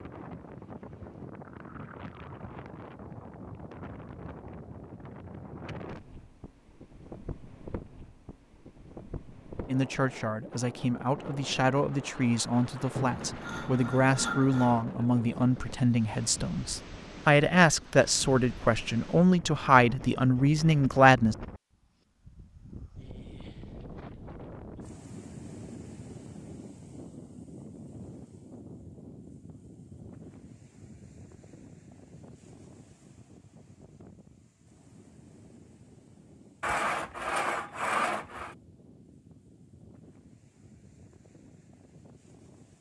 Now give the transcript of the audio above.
In the churchyard, as I came out of the shadow of the trees onto the flat, where the grass grew long among the unpretending headstones. I had asked that sordid question only to hide the unreasoning gladness